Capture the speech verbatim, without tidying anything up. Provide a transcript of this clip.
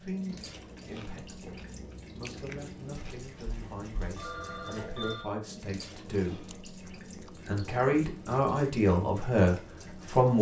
Nothing impending. Must have left nothing to define grace and a purified state to do, and carried our ideal of her from